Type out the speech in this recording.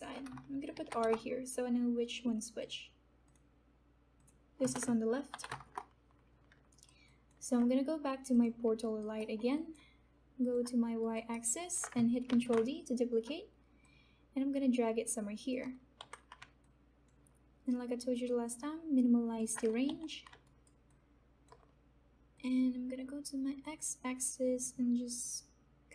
side. I'm gonna put R here so I know which one's which. This is on the left. So I'm gonna go back to my portal light again, go to my y-axis and hit Ctrl D to duplicate, and I'm gonna drag it somewhere here. And like I told you the last time, minimize the range. And I'm gonna go to my x-axis and just